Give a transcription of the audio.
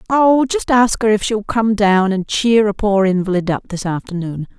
Oh, just ask her if she'll come down and cheer a poor invalid up this afternoon.